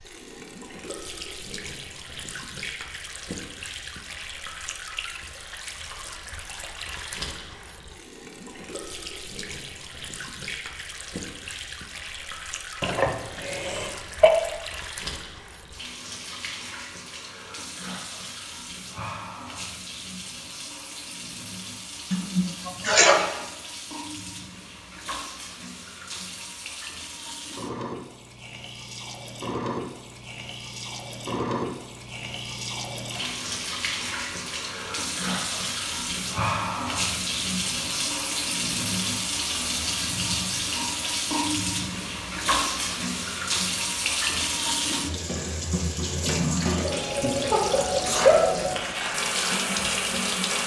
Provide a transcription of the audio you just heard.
(no speech)